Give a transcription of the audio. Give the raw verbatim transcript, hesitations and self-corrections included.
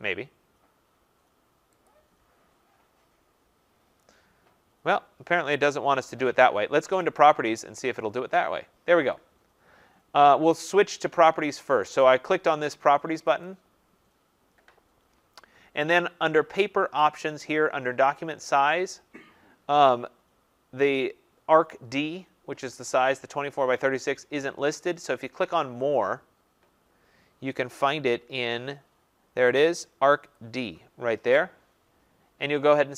Maybe. Well, apparently it doesn't want us to do it that way. Let's go into properties and see if it'll do it that way. There we go. Uh, we'll switch to properties first. So I clicked on this properties button. And then under paper options here, under document size, um, the Arc D, which is the size, the twenty-four by thirty-six, isn't listed. So if you click on more, you can find it in, there it is, Arc D right there. And you'll go ahead and